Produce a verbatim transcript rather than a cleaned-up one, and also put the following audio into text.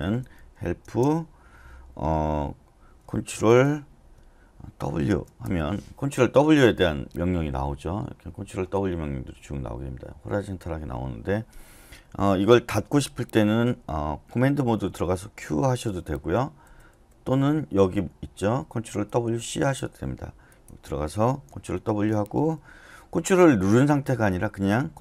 help 어, 컨트롤 W 하면 컨트롤 W에 대한 명령이 나오죠. 이렇게 컨트롤 W 명령도 쭉 나오게 됩니다. 호라이즌탈하게 나오는데 어, 이걸 닫고 싶을 때는 어, 코맨드 모드 들어가서 Q 하셔도 되고요. 또는 여기 있죠. 컨트롤 더블유 씨 하셔도 됩니다. 들어가서 컨트롤 더블유 하고 컨트롤을 누른 상태가 아니라 그냥